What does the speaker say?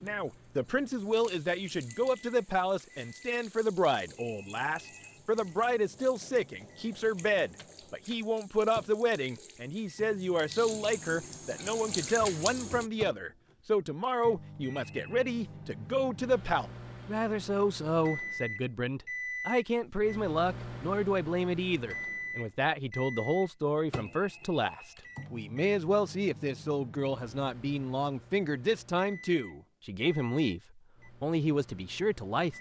Now, the prince's will is that you should go up to the palace and stand for the bride, old lass. For the bride is still sick and keeps her bed. But he won't put off the wedding, and he says you are so like her that no one can tell one from the other. So tomorrow, you must get ready to go to the palace. Rather so, said Gudbrand. I can't praise my luck, nor do I blame it either. And with that, he told the whole story from first to last. We may as well see if this old girl has not been long-fingered this time, too. She gave him leave, only he was to be sure to lie